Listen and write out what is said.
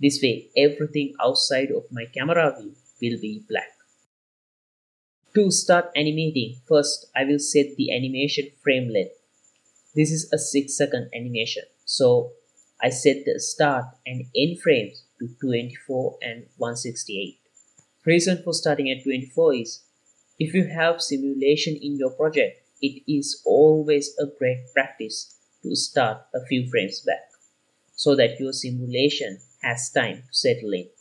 This way, everything outside of my camera view will be black. To start animating, first I will set the animation frame length. This is a 6-second animation, so I set the start and end frames to 24 and 168. Reason for starting at 24 is, if you have simulation in your project, it is always a great practice to start a few frames back, so that your simulation has time to settle in.